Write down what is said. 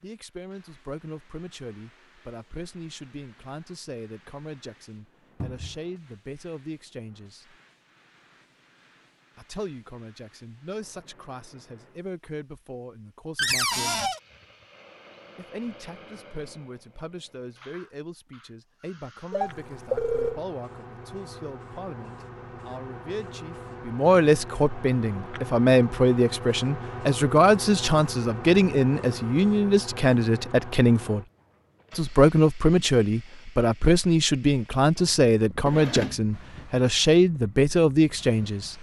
The experiment was broken off prematurely, but I personally should be inclined to say that Comrade Jackson had a shade the better of the exchanges. I tell you, Comrade Jackson, no such crisis has ever occurred before in the course of my career. If any tactless person were to publish those very able speeches made by Comrade Bickersdyke on the bulwark of the Toolsfield Parliament, our revered chief would be more or less court-bending, if I may employ the expression, as regards his chances of getting in as a Unionist candidate at Kenningford. It was broken off prematurely, but I personally should be inclined to say that Comrade Jackson had a shade the better of the exchanges.